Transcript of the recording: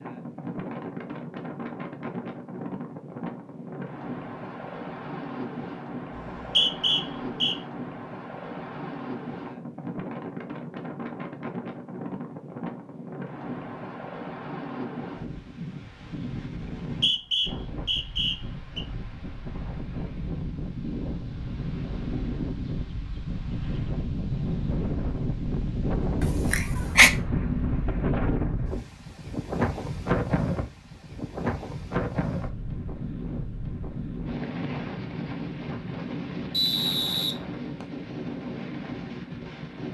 (no speech)